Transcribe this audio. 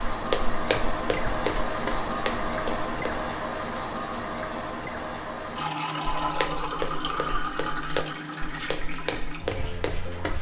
(no speech)